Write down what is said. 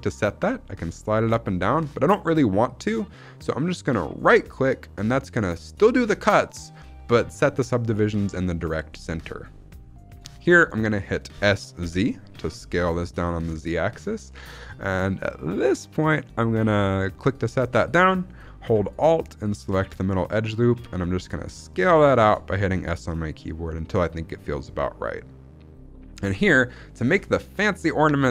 to set that. I can slide it up and down, but I don't really want to. So I'm just gonna right click, and that's gonna still do the cuts, but set the subdivisions in the direct center. Here, I'm gonna hit SZ to scale this down on the Z axis. And at this point, I'm gonna click to set that down, hold Alt and select the middle edge loop, and I'm just gonna scale that out by hitting S on my keyboard until I think it feels about right. And here, to make the fancy ornament